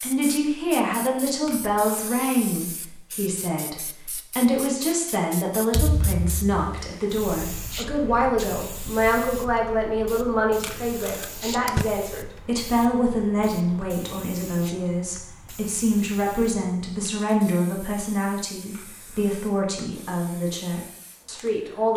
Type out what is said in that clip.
"And did you hear how the little bells rang?" he said. And it was just then that the little prince knocked at the door. "A good while ago, my Uncle Glegg lent me a little money to trade with, and that is answered." It fell with a leaden weight on Isabel's ears. It seemed to represent the surrender of a personality, the authority of the church. Street, all